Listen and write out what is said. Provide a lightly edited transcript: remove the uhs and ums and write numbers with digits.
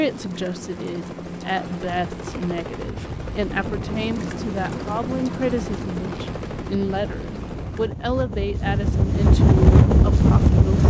Harriet suggested is, at best, negative, and appertains to that hobbling criticism which, in letters, would elevate Addison into apotheosis.